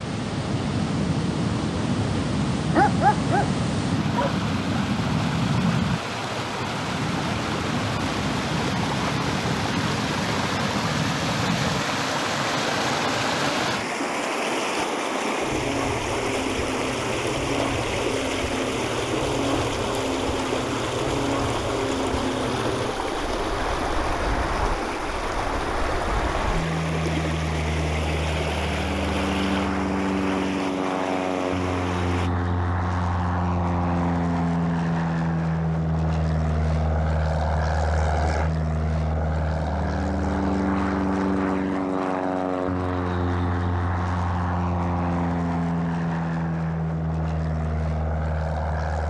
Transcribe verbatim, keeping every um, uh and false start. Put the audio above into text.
(no speech)